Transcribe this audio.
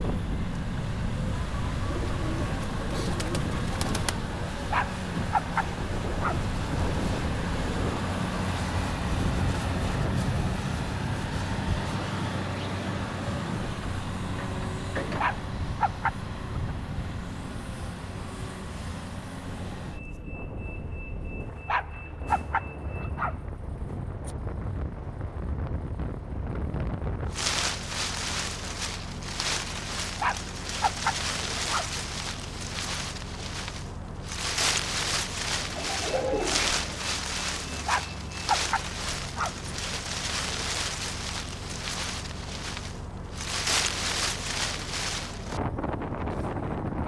(no speech)